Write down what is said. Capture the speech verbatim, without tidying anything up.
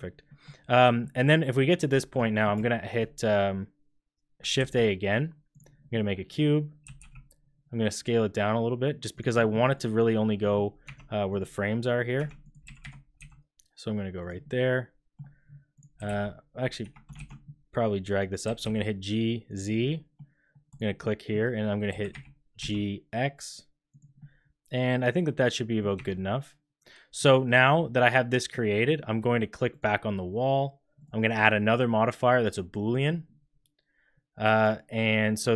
Perfect. Um, and then if we get to this point now, I'm going to hit um, Shift A again. I'm going to make a cube. I'm going to scale it down a little bit just because I want it to really only go uh, where the frames are here. So I'm going to go right there. Uh, actually, probably drag this up. So I'm going to hit G, Z. I'm going to click here and I'm going to hit G, X. And I think that that should be about good enough. So now that I have this created, I'm going to click back on the wall. I'm going to add another modifier that's a Boolean. Uh, and so